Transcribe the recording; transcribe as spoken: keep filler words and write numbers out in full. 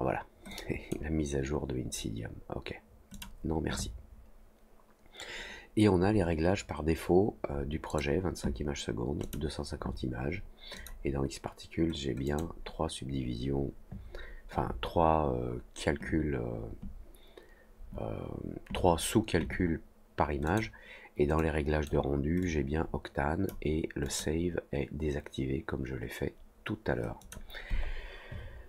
Voilà, la mise à jour de Insidium. Ok, non merci. Et on a les réglages par défaut euh, du projet, vingt-cinq images secondes, deux cent cinquante images. Et dans Xparticles, j'ai bien trois subdivisions, enfin trois euh, calculs, euh, euh, trois sous-calculs par image. Et dans les réglages de rendu, j'ai bien Octane et le save est désactivé comme je l'ai fait tout à l'heure.